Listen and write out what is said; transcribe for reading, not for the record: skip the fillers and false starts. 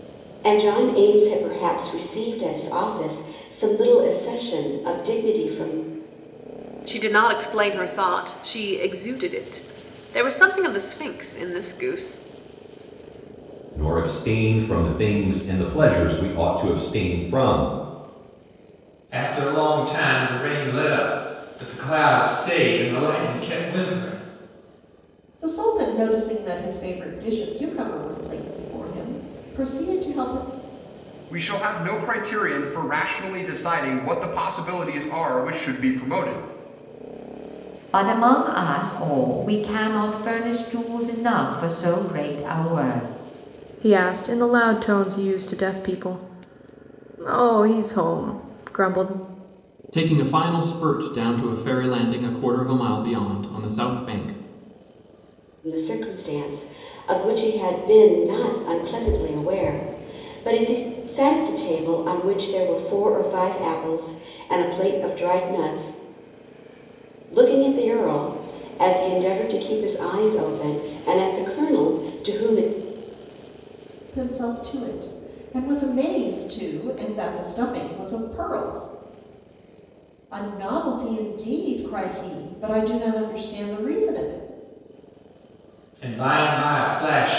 And John Ames had perhaps received at his office some little accession of dignity from... She did not explain her thought. She exuded it. There was something of the Sphinx in this goose. Nor abstain from the things and the pleasures we ought to abstain from. After a long time the rain let up, but the clouds stayed and the lightning kept whimpering. The Sultan, noticing that his favorite dish of cucumber was placed before him, proceeded to help him. We shall have no criterion for rationally deciding what the possibilities are which should be promoted. But among us all, we cannot furnish tools enough for so great a work. He asked in the loud tones used to deaf people. Oh, he's home, grumbled. Taking a final spurt down to a ferry landing a quarter of a mile beyond, on the south bank. The circumstance of which he had been not unpleasantly aware, but as he sat at the table on which there were 4 or 5 apples and a plate of dried nuts, looking at the Earl as he endeavored to keep his eyes open, and at the Colonel, to whom it himself to it, and was amazed too in that the stuffing was of pearls. A novelty indeed, cried he, but I do not understand the reason of it. And by a flash